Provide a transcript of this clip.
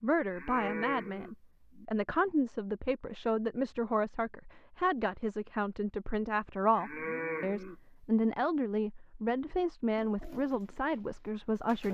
murder by a madman, and the contents of the paper showed that Mr. Horace Harker had got his account into print after all. And an elderly, red-faced man with grizzled side whiskers was ushered